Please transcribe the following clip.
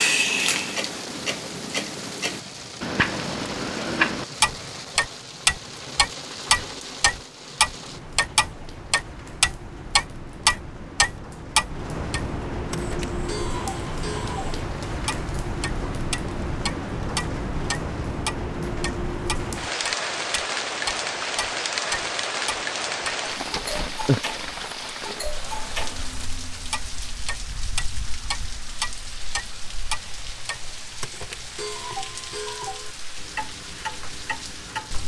(no speech)